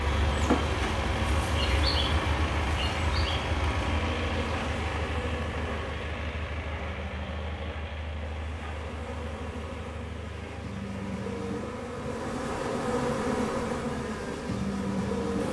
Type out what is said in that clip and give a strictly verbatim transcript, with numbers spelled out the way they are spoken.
(no speech)